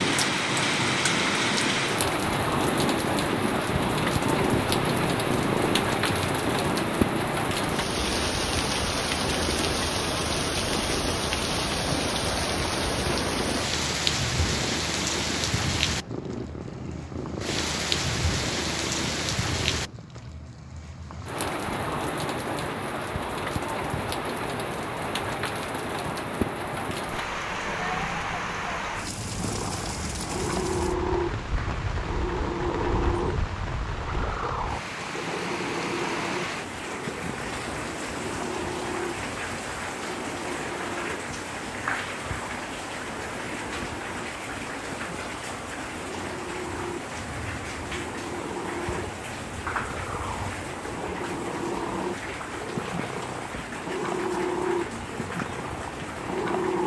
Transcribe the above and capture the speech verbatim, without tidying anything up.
(no speech)